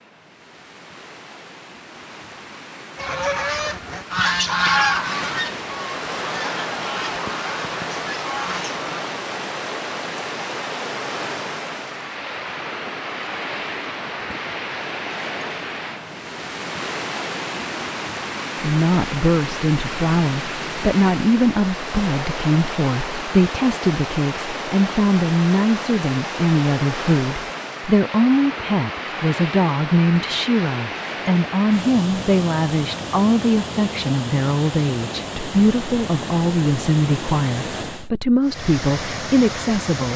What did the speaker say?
Not burst into flour, but not even a bud came forth. They tested the cakes and found them nicer than any other food. Their only pet was a dog named Shiro, and on him they lavished all the affection of their old age. Beautiful of all the Yosemite choir, but to most people inaccessible